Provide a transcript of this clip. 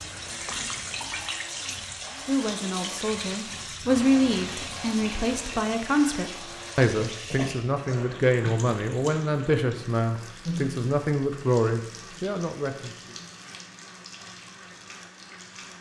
who was an old soldier, was relieved and replaced by a conscript. Kaiser thinks of nothing but gain or money, or when an ambitious man thinks of nothing but glory, they are not reckoned.